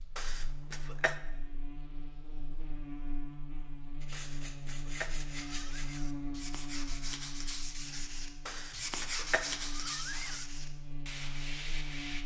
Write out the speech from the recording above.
(no speech)